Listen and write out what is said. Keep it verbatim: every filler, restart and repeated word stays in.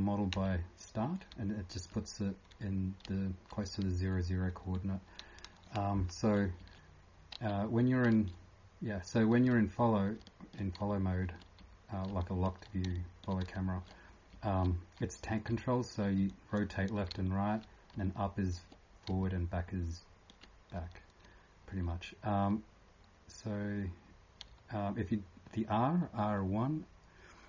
model by start, and it just puts it in the close to the zero zero coordinate. Um, so uh, when you're in yeah, so when you're in follow in follow mode, uh, like a locked view follow camera, um, it's tank controls. So you rotate left and right, and up is forward, and back is back, pretty much. Um, so um, if you the R R one